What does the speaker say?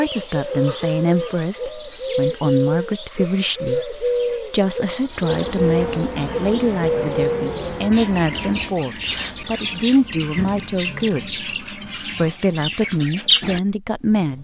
Try to stop them saying him first, went on Margaret feverishly, just as she tried to make him act ladylike with their feet and their knives and forks, but it didn't do a mite of good. First they laughed at me, then they got mad.